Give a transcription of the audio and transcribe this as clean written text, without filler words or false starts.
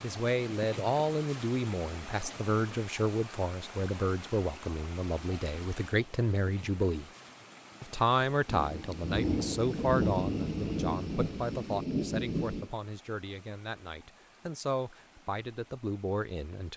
His way led all in the dewy morn, past the verge of Sherwood Forest, where the birds were welcoming the lovely day with a great and merry jubilee. Time or tide, till the night was so far gone that Little John put by the thought of setting forth upon his journey again that night, and so bided at the Blue Boar Inn until